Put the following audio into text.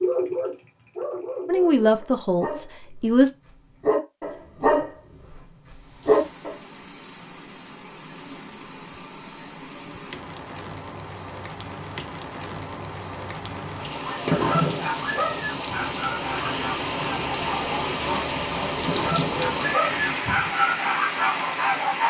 Morning we left the Holts.